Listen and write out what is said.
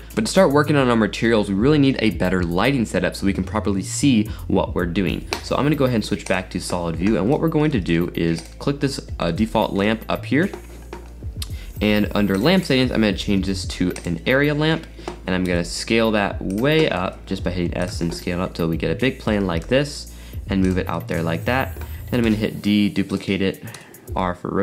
But to start working on our materials, we really need a better lighting setup so we can properly see what we're doing. So I'm gonna go ahead and switch back to solid view, and what we're going to do is click this default lamp up here, and under lamp settings, I'm gonna change this to an area lamp, and I'm gonna scale that way up just by hitting S and scale up till we get a big plane like this, and move it out there like that. Then I'm gonna hit D, duplicate it, R for